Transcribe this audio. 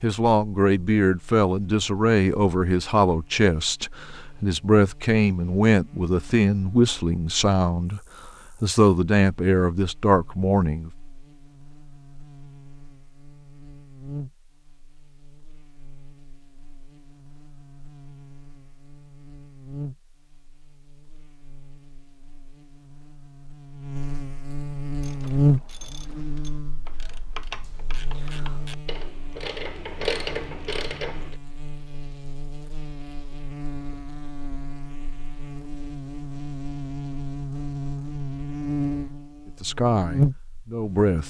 His long gray beard fell in disarray over his hollow chest, and his breath came and went with a thin, whistling sound, as though the damp air of this dark morning the sky. No breath